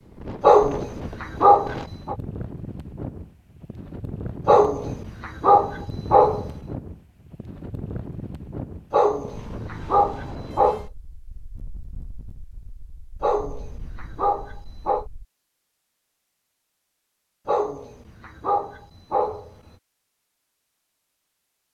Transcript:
(no speech)